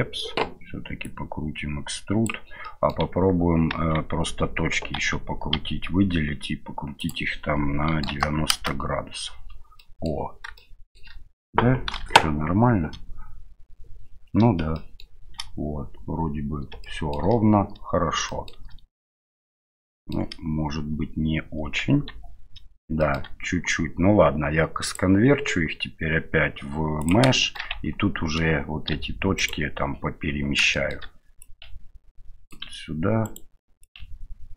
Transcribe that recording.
Все-таки покрутим экструд. А попробуем просто точки еще покрутить, выделить и покрутить их там на 90 градусов. О! Да? Все нормально? Ну да. Вот. Вроде бы все ровно, хорошо. Ну, может быть, не очень. Да, чуть-чуть. Ну ладно, я сконверчу их теперь опять в Mesh. И тут уже вот эти точки там поперемещаю. Сюда.